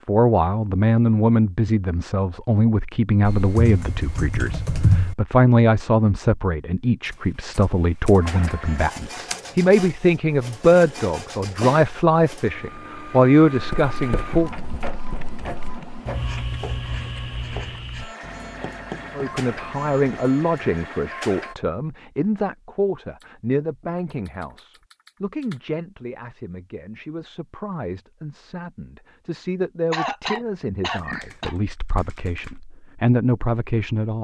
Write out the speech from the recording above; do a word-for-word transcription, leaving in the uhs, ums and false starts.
For a while, the man and woman busied themselves only with keeping out of the way of the two creatures, but finally I saw them separate and each creep stealthily toward one of the combatants. He may be thinking of bird dogs or dry fly fishing, while you are discussing the full open of hiring a lodging for a short term in that quarter near the banking house. Looking gently at him again, she was surprised and saddened to see that there were tears in his eyes. The least provocation, and that no provocation at all.